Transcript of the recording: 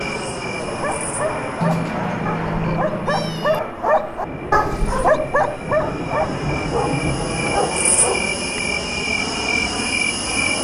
(no speech)